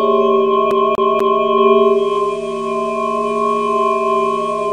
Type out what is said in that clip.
(no speech)